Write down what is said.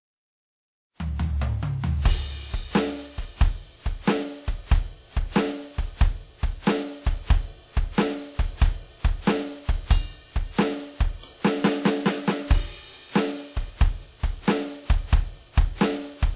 (no speech)